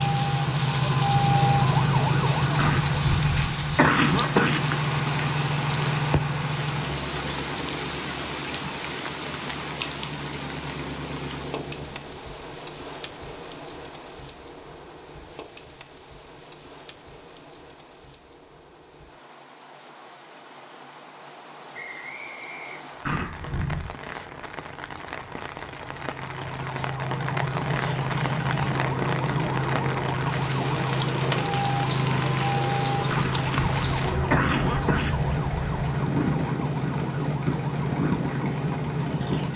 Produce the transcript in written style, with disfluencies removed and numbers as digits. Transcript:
(no speech)